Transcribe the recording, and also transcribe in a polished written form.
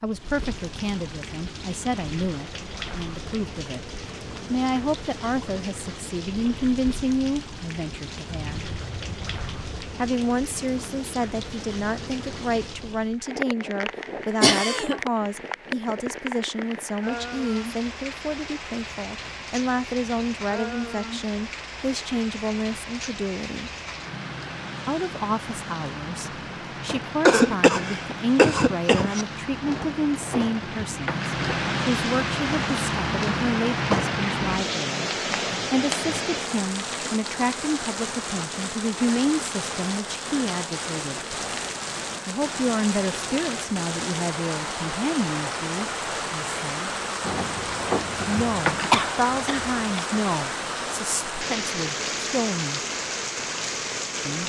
I was perfectly candid with him. I said I knew it, and approved of it. "May I hope that Arthur has succeeded in convincing you?" I ventured to add. Having once seriously said that he did not think it right to run into danger without adequate cause, he held his position with so much ease that he could afford to be playful and laugh at his own dread of infection, his changeableness and credulity. Out of office hours, she corresponded with the English writer on the treatment of insane persons, whose work she had discovered in her late husband's library, and assisted him in attracting public attention to the humane system which he advocated. "I hope you are in better spirits now that you have your companion with you," I said. "No, 1,000 times no. Suspense will kill me."